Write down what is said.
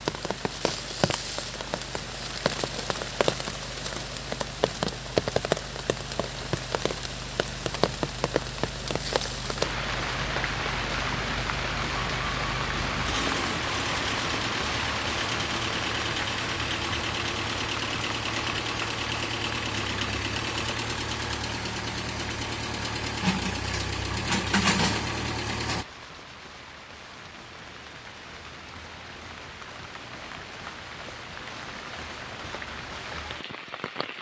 (no speech)